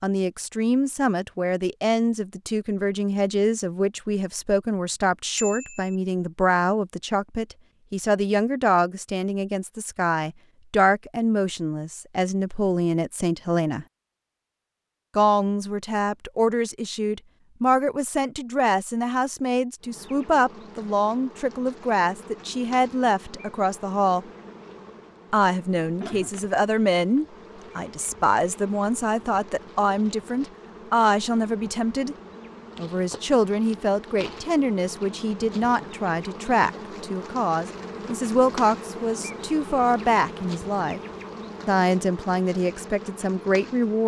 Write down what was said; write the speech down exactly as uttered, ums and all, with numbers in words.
on the extreme summit where the ends of the two converging hedges of which we have spoken were stopped short by meeting the brow of the chalk pit, he saw the younger dog standing against the sky, dark and motionless as Napoleon at Saint Helena. Gongs were tapped, orders issued. Margaret was sent to dress, and the housemaids to swoop up the long trickle of grass that she had left across the hall. I have known cases of other men. I despised them once. I thought that I'm different. I shall never be tempted. Over his children he felt great tenderness, which he did not try to track to a cause. Missus Wilcox was too far back in his life, signs implying that he expected some great reward